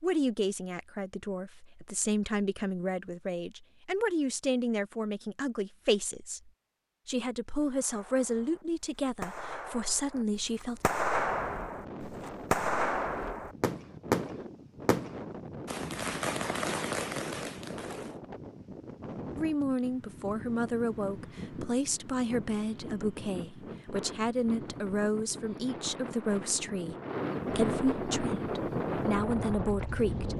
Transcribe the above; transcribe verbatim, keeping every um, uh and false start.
"What are you gazing at?" cried the dwarf, at the same time becoming red with rage. "And what are you standing there for, making ugly faces?" She had to pull herself resolutely together, for suddenly she felt every morning before her mother awoke, placed by her bed a bouquet, which had in it a rose from each of the rose tree. Every tread, now and then a board creaked,